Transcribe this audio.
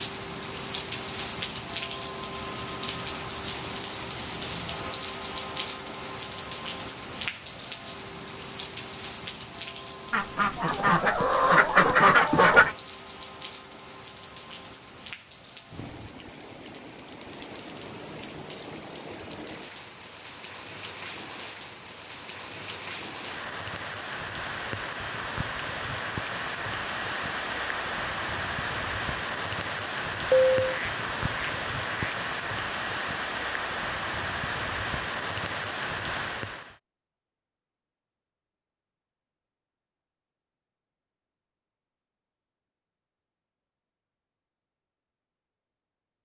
(no speech)